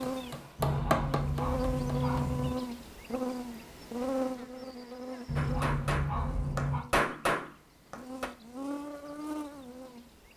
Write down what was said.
(no speech)